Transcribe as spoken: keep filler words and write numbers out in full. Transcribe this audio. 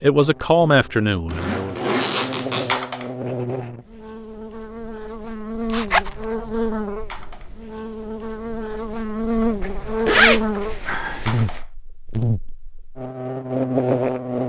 It was a calm afternoon, and there was